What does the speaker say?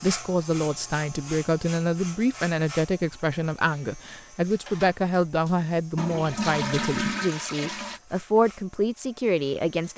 This caused the Lord Stein to break out in another brief and energetic expression of anger, at which Rebecca held down her head the more and cried bitterly. A afford complete security against